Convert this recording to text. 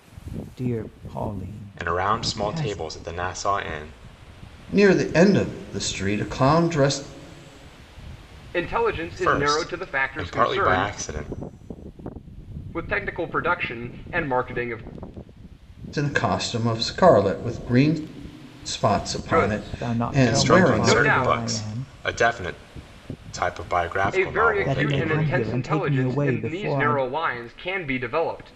Dear Pauline. And around small tables at the Nassau Inn. Near the end of the street, a clown dressed... Intelligence is narrowed to the factors and partly concerned by accident. With technical production and marketing of... in a costume of scarlet with green spots upon it, and wearing certain books, a definite type of biographical novel. A very acute and intense intelligence in these narrow lines can be developed.